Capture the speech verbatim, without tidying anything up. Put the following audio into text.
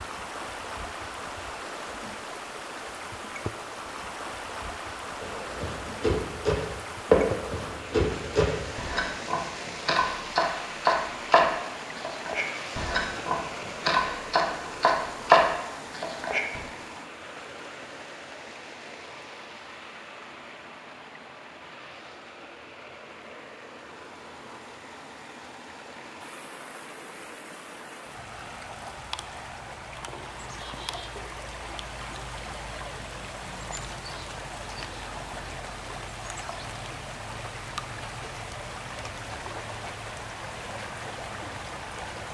(no speech)